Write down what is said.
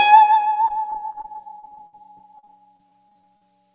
(no speech)